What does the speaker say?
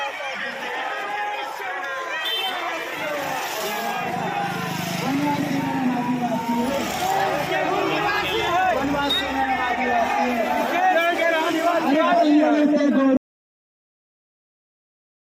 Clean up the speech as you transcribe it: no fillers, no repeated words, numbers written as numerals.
(no speech)